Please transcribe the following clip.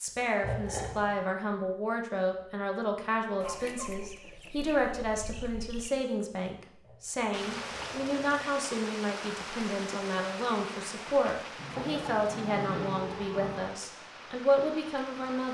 spare from the supply of our humble wardrobe and our little casual expenses, he directed us to put into the savings bank, saying we knew not how soon we might be dependent on that alone for support, for he felt he had not long to be with us, and what would become of our mother?